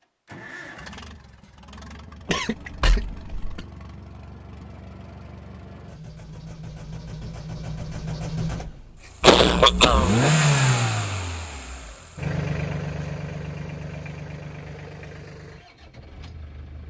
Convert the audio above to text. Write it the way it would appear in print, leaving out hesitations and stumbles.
(no speech)